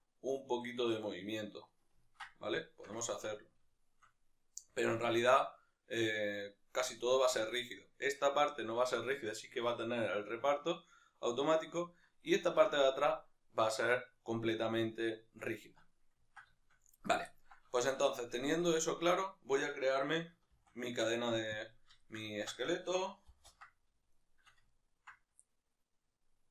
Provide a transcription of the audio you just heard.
un poquito de movimiento, ¿vale? Podemos hacerlo. Pero en realidad casi todo va a ser rígido. Esta parte no va a ser rígida, así que va a tener el reparto automático, y esta parte de atrás va a ser completamente rígida. Vale, pues entonces, teniendo eso claro, voy a crearme mi cadena de mi esqueleto.